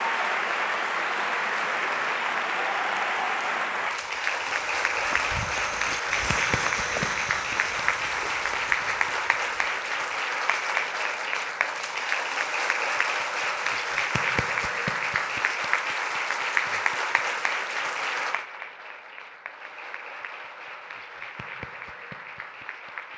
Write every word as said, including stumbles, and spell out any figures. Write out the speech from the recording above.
(no speech)